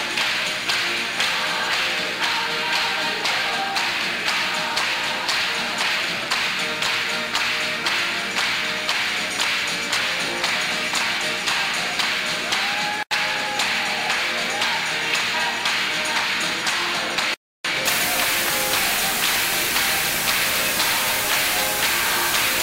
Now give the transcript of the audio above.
(no speech)